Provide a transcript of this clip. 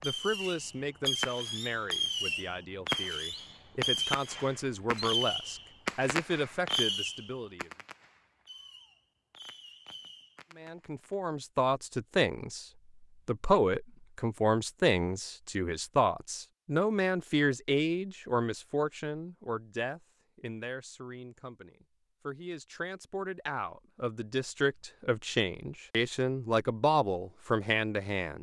The frivolous make themselves merry with the ideal theory, if its consequences were burlesque, as if it affected the stability of man conforms thoughts to things. The poet conforms things to his thoughts. No man fears age or misfortune or death in their serene company, for he is transported out of the district of change, like a bauble from hand to hand.